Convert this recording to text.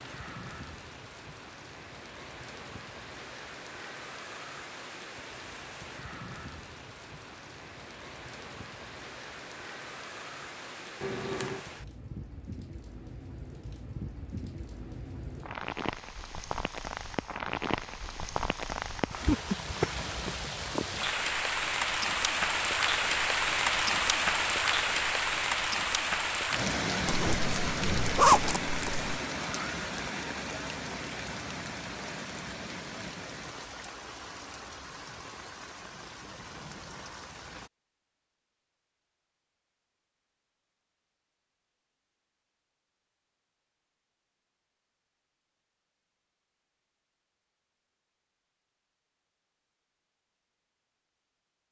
(no speech)